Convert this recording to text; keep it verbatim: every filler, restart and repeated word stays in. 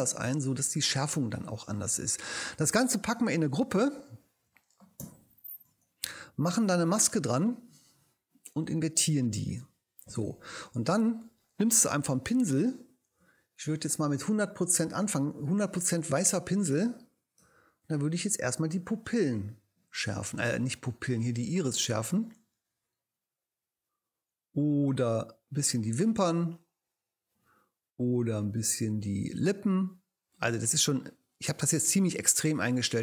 das ein, so dass die Schärfung dann auch anders ist. Das Ganze packen wir in eine Gruppe, machen da eine Maske dran und invertieren die. So, und dann nimmst du einfach einen Pinsel. Ich würde jetzt mal mit hundert Prozent anfangen, hundert Prozent weißer Pinsel. Dann würde ich jetzt erstmal die Pupillen schärfen, äh, nicht Pupillen, hier die Iris schärfen. Oder ein bisschen die Wimpern. Oder ein bisschen die Lippen. Also das ist schon, ich habe das jetzt ziemlich extrem eingestellt.